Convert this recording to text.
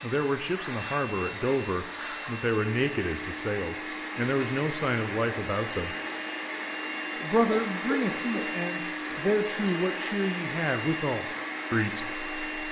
There were ships in the harbor at Dover, but they were naked as to sail, and there was no sign of life about them. Brother, bring a seat, and there too what cheer ye have withal. Greet.